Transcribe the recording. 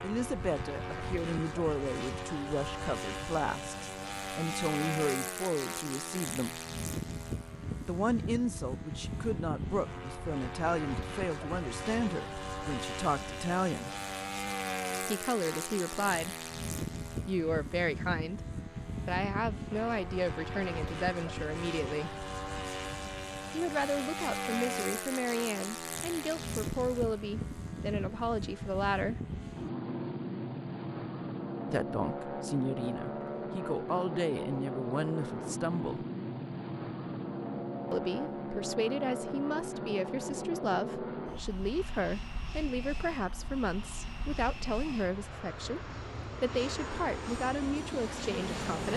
Elisabetta appeared in the doorway with 2 rush-covered flasks, and Tony hurried forward to receive them. The one insult which she could not brook was for an Italian to fail to understand her when she talked Italian. He colored as he replied, "You are very kind, but I have no idea of returning into Devonshire immediately." "You would rather look out for misery for Marianne, and guilt for poor Willoughby, than an apology for the latter." "Dat donc, signorina. He go all day and never one little stumble." Willoughby, persuaded as he must be of your sister's love, should leave her, and leave her perhaps for months, without telling her of his affection, that they should part without a mutual exchange of confidence.